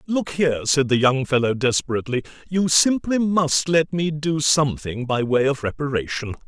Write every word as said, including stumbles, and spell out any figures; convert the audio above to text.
"Look here," said the young fellow desperately, "you simply must let me do something by way of reparation."